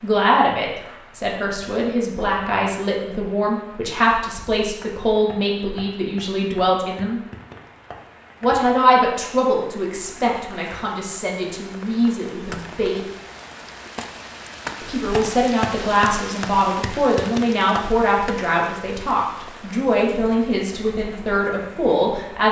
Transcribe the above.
"Glad of it," said Hurstwood, his black eyes lit with a warmth which half displaced the cold make-believe that usually dwelt in them. "What had I but trouble to expect when I condescended to reason with a babe?" The keeper was setting out the glasses and bottle before them, and they now poured out the draught as they talked, Joy filling his to within a third of full, as